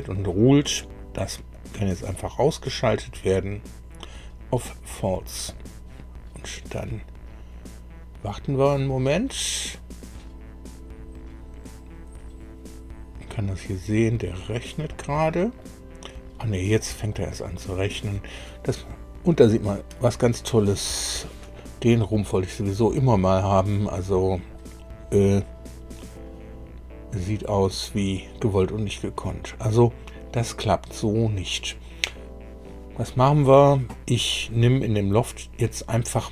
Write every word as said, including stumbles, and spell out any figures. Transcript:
und Rules, das kann jetzt einfach ausgeschaltet werden auf False. Und dann warten wir einen Moment. Man kann das hier sehen, der rechnet gerade. Ah ne, jetzt fängt er erst an zu rechnen. Das, und da sieht man was ganz Tolles. Den Rumpf wollte ich sowieso immer mal haben. Also äh, sieht aus wie gewollt und nicht gekonnt. Also das klappt so nicht. Was machen wir? Ich nehme in dem Loft jetzt einfach